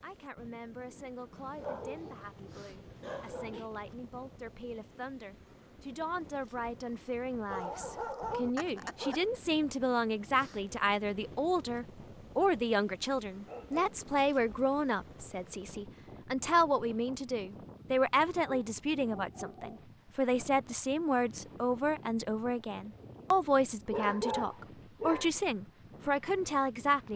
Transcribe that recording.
I can't remember a single cloud that dimmed the happy blue, a single lightning bolt or peal of thunder, to daunt our bright and fearing lives. Can you? She didn't seem to belong exactly to either the older or the younger children. Let's play we're grown up, said Cece, and tell what we mean to do. They were evidently disputing about something, for they said the same words over and over again. All voices began to talk, or to sing, for I couldn't tell exactly